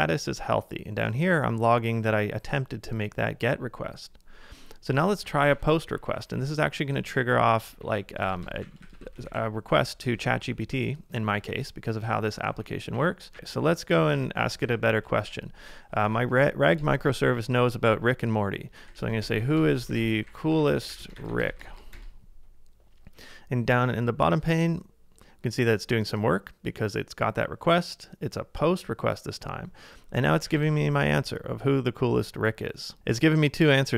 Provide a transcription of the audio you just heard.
status is healthy. And down here, I'm logging that I attempted to make that GET request. So now let's try a POST request. And this is actually going to trigger off like a request to ChatGPT in my case because of how this application works. So let's go and ask it a better question. My RAG microservice knows about Rick and Morty. So I'm going to say, who is the coolest Rick? And down in the bottom pane, you can see that it's doing some work because it's got that request. It's a POST request this time. And now it's giving me my answer of who the coolest Rick is. It's giving me two answers